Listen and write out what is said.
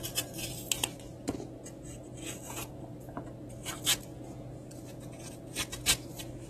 (no speech)